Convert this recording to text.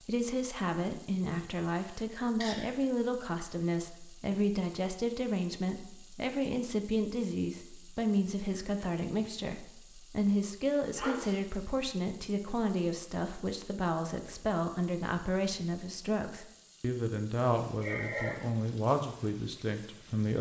It is his habit, in after life, to combat every little costiveness, every digestive derangement, every incipient disease, by means of his cathartic mixture; and his skill is considered proportionate to the quantity of stuff which the bowels expel under the operation of his drugs. I believe that in doubt whether it be only logically distinct from the